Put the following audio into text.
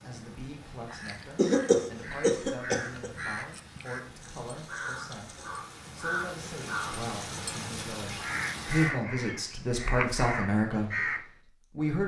As the bee collects nectar and departs without removing the flower, or color, or scent, so let us say, wow, paid no visits to this part of South America. We heard